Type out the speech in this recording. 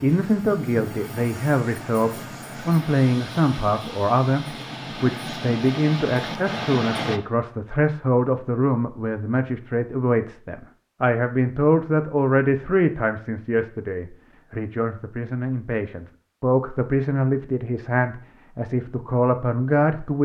Innocent or guilty, they have resolved on playing some part or other, which they begin to act as soon as they cross the threshold of the room where the magistrate awaits them. I have been told that already 3 times since yesterday, rejoined the prisoner impatient. Spoke the prisoner lifted his hand as if to call upon God to